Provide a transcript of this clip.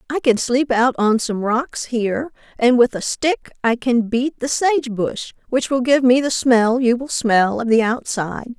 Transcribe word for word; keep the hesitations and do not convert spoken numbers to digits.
I can sleep out on some rocks here, and with a stick I can beat the sagebush, which will give me the smell you will smell of the outside.